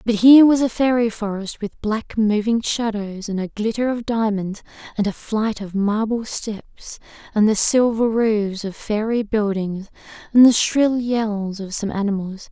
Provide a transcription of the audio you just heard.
But here was a fairy forest with black moving shadows and a glitter of diamonds and a flight of marble steps and the silver roofs of fairy buildings and the shrill yells of some animals.